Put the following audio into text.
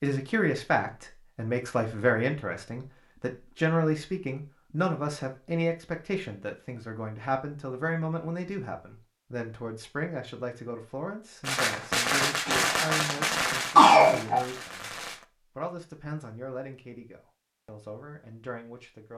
It is a curious fact, and makes life very interesting, that generally speaking, none of us have any expectation that things are going to happen till the very moment when they do happen. Then towards spring, I should like to go to Florence and Venice. But all this depends on your letting Katie go. Over, and during which the girl